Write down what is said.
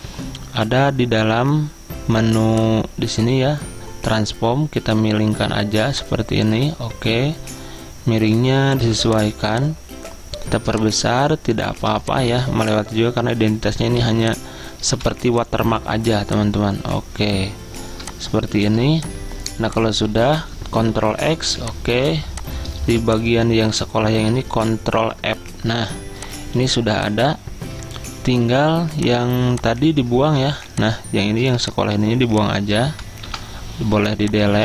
ada di dalam menu di sini ya, transform, kita milingkan aja seperti ini. Oke, miringnya disesuaikan, kita perbesar, tidak apa-apa ya, melewati juga karena identitasnya ini hanya seperti watermark aja teman-teman. Oke, seperti ini. Nah kalau sudah, Ctrl X. Oke, di bagian yang sekolah yang ini Ctrl F. Nah ini sudah ada, tinggal yang tadi dibuang ya. Nah yang ini, yang sekolah ini dibuang aja, boleh di delete.